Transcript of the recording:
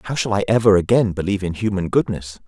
How shall I ever again believe in human goodness?